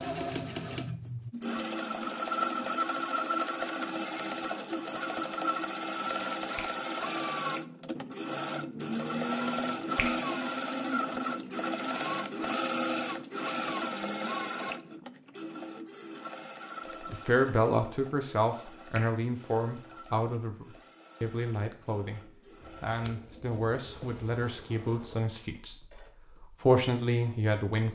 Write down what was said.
Fair Bella took herself and her lean form out of the relatively light clothing, and still worse, with leather ski boots on his feet. Fortunately, he had wind